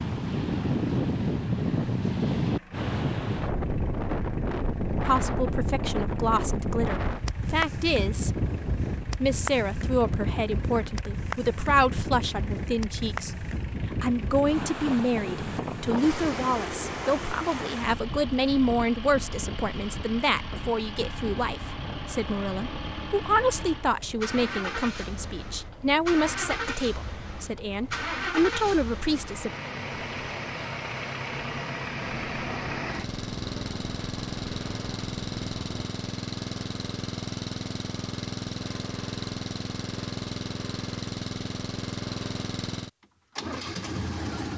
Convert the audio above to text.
Possible perfection of gloss and glitter. Fact is—" Miss Sarah threw up her head importantly, with a proud flush on her thin cheeks. "I'm going to be married to Luther Wallace. You'll probably have a good many more and worse disappointments than that before you get through life," said Marilla, who honestly thought she was making a comforting speech. "Now we must set the table," said Anne, in the tone of a priestess.